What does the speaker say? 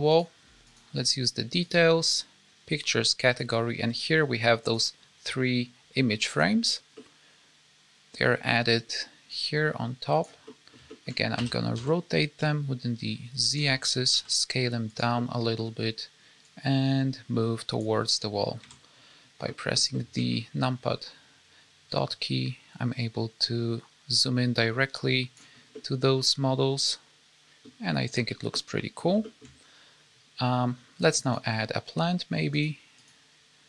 wall. Let's use the details, pictures category, and here we have those 3 image frames. They're added here on top. Again, I'm gonna rotate them within the Z-axis, scale them down a little bit, and move towards the wall. By pressing the numpad dot key, I'm able to zoom in directly to those models, and I think it looks pretty cool. Let's now add a plant maybe.